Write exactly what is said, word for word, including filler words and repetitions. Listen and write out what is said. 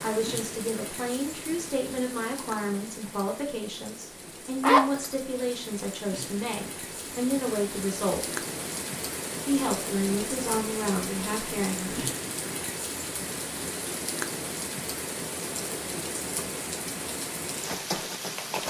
I wish us to give a plain, true statement of my acquirements and qualifications, and name what stipulations I chose to make, and then await the result. He helped her and moved his arm around her, half carrying her.